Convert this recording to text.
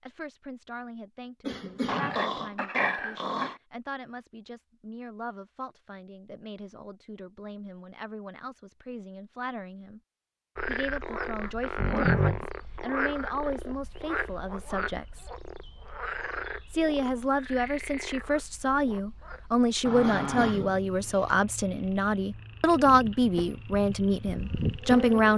At first Prince Darling had thanked him for his practice time and patience, and thought it must be just mere love of fault-finding that made his old tutor blame him when everyone else was praising and flattering him. He gave up the throne joyfully at once, and remained always the most faithful of his subjects. Celia has loved you ever since she first saw you, only she would not tell you while you were so obstinate and naughty. Little dog Bibi ran to meet him, jumping round